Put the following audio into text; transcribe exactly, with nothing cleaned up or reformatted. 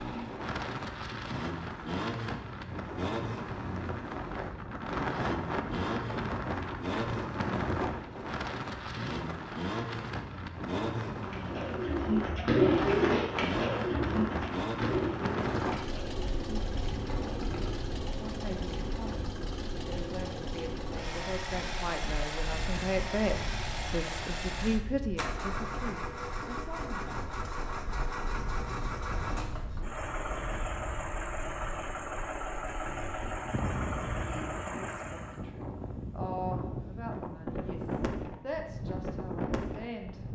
Quite know, then I can pay it back. This is the three pity it, this is true. That's all. Oh, about the money, yes. That's just how I stand.